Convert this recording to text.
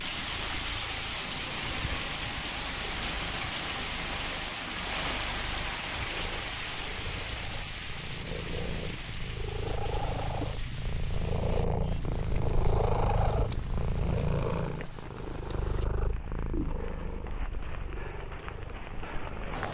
(no speech)